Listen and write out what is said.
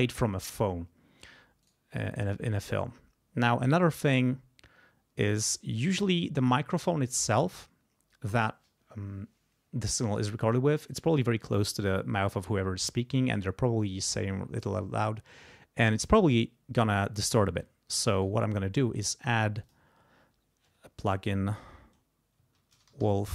from a phone in a film. Now, another thing is usually the microphone itself that the signal is recorded with, it's probably very close to the mouth of whoever is speaking, and they're probably saying a little out loud, and it's probably gonna distort a bit. So what I'm gonna do is add a plugin, Wolf